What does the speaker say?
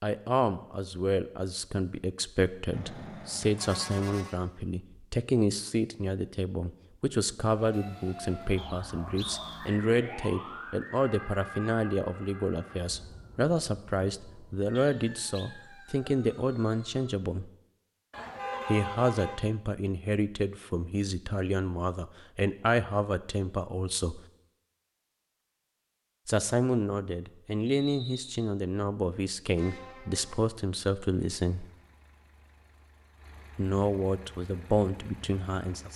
I am, as well as can be expected, said Sir Simon grumpily, taking his seat near the table, which was covered with books and papers and briefs and red tape and all the paraphernalia of legal affairs. Rather surprised, the lawyer did so, thinking the old man changeable. He has a temper inherited from his Italian mother, and I have a temper also. Sir Simon nodded, and leaning his chin on the knob of his cane, disposed himself to listen. Nor what was the bond between her and Sir